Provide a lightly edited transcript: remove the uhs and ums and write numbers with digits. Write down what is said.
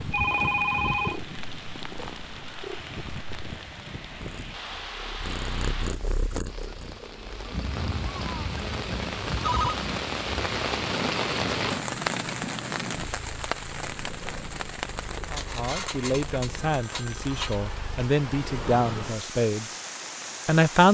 We laid down sand from the seashore and then beat it down with our spades. And I found